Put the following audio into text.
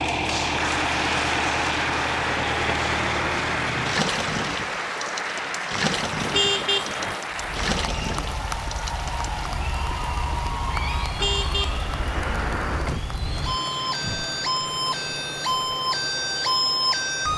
(no speech)